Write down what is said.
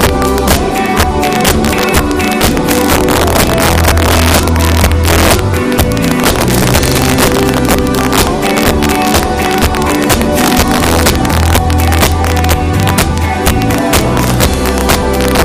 (no speech)